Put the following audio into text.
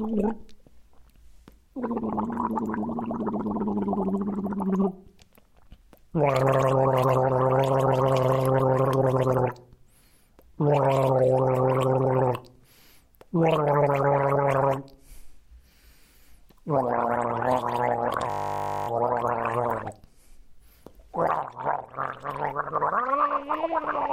(no speech)